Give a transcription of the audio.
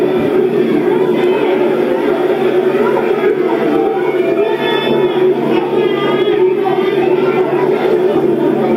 (no speech)